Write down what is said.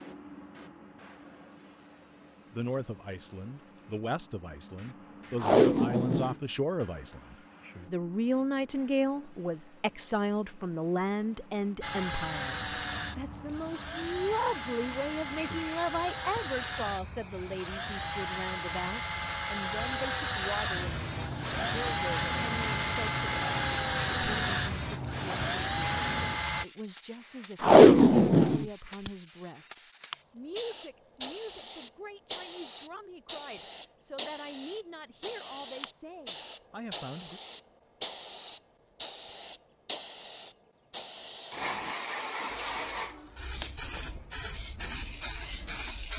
the north of Iceland, the west of Iceland, those little islands off the shore of Iceland. The real nightingale was exiled from the land and empire. That's the most lovely way of making love I ever saw, said the ladies who stood round about. And then they took water in their mouths and filled it, and Henry said to them, the ladies could still hear. It was just as if he lay upon his breast. Music, music, the great Chinese drum, he cried, so that I need not hear all they say. I have found it.